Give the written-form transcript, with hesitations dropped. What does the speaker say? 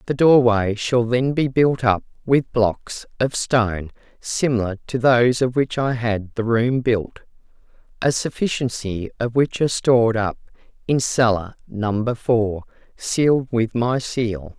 The doorway shall then be built up with blocks of stone similar to those of which I had the room built, a sufficiency of which are stored up in cellar number 4, sealed with my seal.